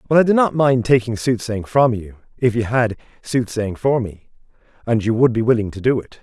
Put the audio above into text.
Well, I do not mind taking soothsaying from you, if you had soothsaying for me, and you would be willing to do it.